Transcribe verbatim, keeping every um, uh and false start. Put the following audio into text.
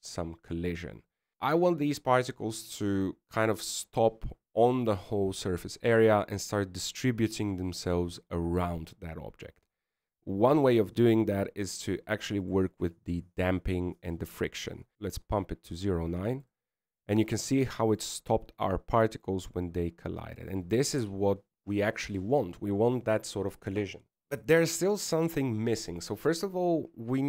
some collision. I want these particles to kind of stop on the whole surface area and start distributing themselves around that object. One way of doing that is to actually work with the damping and the friction. Let's pump it to zero point nine. And you can see how it stopped our particles when they collided. And this is what we actually want. We want that sort of collision. But there's still something missing. So first of all, we